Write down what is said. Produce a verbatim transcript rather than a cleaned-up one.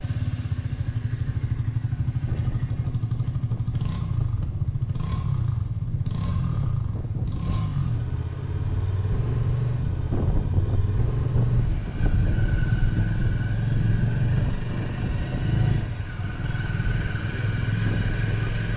(no speech)